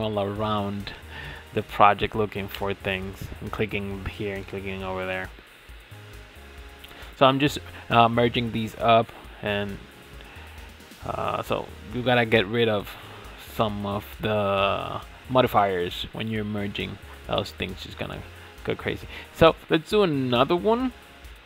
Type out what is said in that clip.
all around the project looking for things and clicking here and clicking over there. So I'm just merging these up, and so you gotta get rid of some of the modifiers when you're merging, else things just gonna go crazy. So let's do another one.